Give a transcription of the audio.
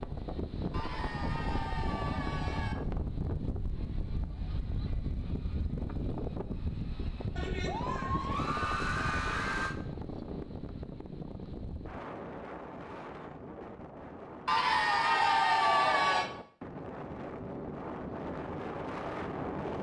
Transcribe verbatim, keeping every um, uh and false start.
(no speech)